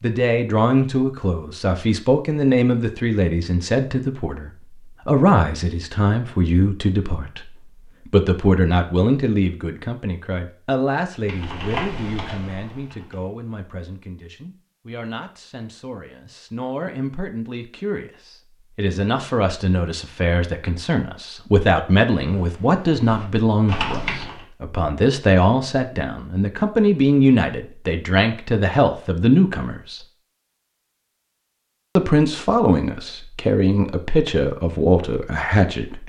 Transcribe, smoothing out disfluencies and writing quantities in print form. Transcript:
The day drawing to a close, Safie spoke in the name of the 3 ladies and said to the porter, "Arise, it is time for you to depart." But the porter, not willing to leave good company, cried, "Alas, ladies, whither do you command me to go in my present condition? We are not censorious, nor impertinently curious. It is enough for us to notice affairs that concern us, without meddling with what does not belong to us." Upon this they all sat down, and the company being united, they drank to the health of the newcomers. The prince following us, carrying a pitcher of water, a hatchet,